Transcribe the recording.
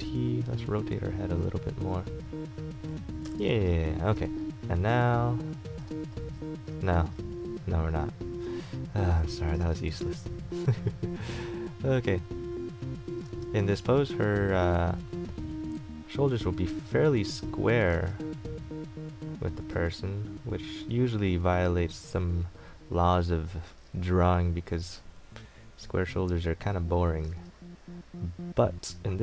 T. Let's rotate our head a little bit more. Yeah, okay. And now... No, we're not. I'm sorry, that was useless. Okay. In this pose, her shoulders will be fairly square with the person, which usually violates some laws of drawing because square shoulders are kind of boring. But in